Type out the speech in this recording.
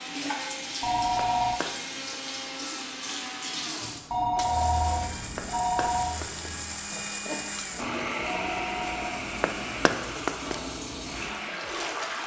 (no speech)